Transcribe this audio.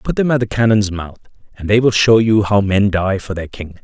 Put them at the cannon's mouth, and they will show you how men die for their king.